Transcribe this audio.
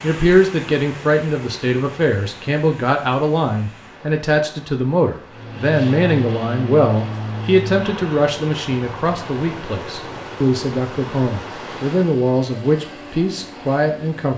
It appears that getting frightened of the state of affairs, Campbell got out a line and attached it to the motor. Then, manning the line well, he attempted to rush the machine across the weak place to a seductive home, within the walls of which peace, quiet, and comfort